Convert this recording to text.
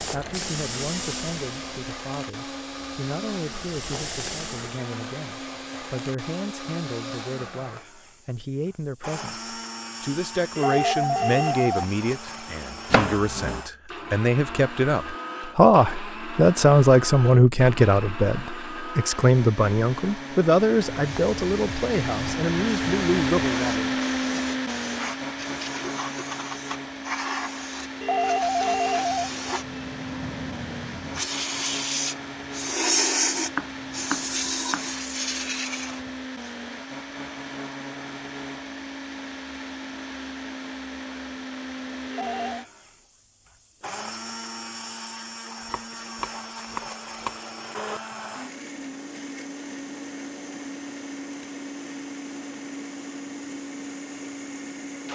After he had once ascended to the Father, he not only appeared to his disciples again and again, but their hands handled the word of life, and he ate in their presence. To this declaration, men gave immediate and eager assent, and they have kept it up. That sounds like someone who can't get out of bed, exclaimed the bunny uncle. With others, I built a little playhouse and amused Lulu Little Robin.